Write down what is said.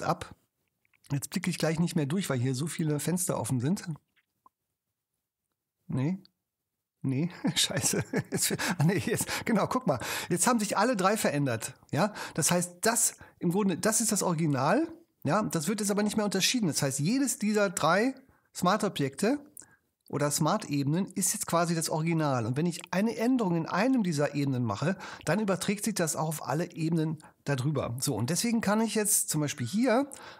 ab. Jetzt blicke ich gleich nicht mehr durch, weil hier so viele Fenster offen sind. Nee, scheiße. Genau, guck mal. Jetzt haben sich alle 3 verändert. Ja, das heißt, das ist das Original. Ja, das wird jetzt aber nicht mehr unterschieden. Das heißt, jedes dieser 3 Smart-Objekte oder Smart-Ebenen ist jetzt quasi das Original. Und wenn ich eine Änderung in einem dieser Ebenen mache, dann überträgt sich das auch auf alle Ebenen darüber. So, und deswegen kann ich jetzt zum Beispiel hier